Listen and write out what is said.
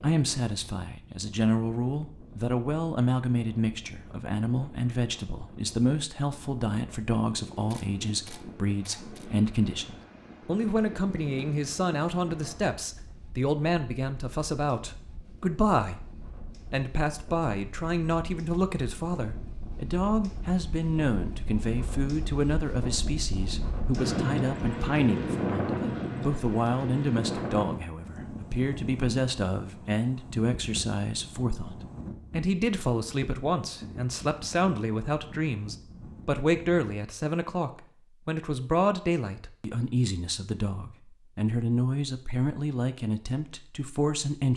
I am satisfied, as a general rule, that a well-amalgamated mixture of animal and vegetable is the most healthful diet for dogs of all ages, breeds, and conditions. Only when accompanying his son out onto the steps, the old man began to fuss about "goodbye," and passed by, trying not even to look at his father. A dog has been known to convey food to another of his species who was tied up and pining for want of it. Both the wild and domestic dog, however, appear to be possessed of and to exercise forethought. And he did fall asleep at once, and slept soundly without dreams, but waked early at 7 o'clock, when it was broad daylight. The uneasiness of the dog, and heard a noise apparently like an attempt to force an entrance